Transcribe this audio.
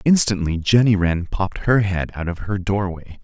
Instantly, Jenny Wren popped her head out of her doorway.